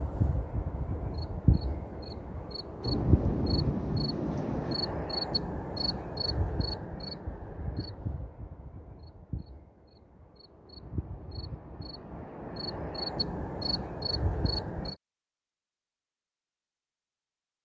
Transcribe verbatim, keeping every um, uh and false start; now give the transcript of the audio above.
(no speech)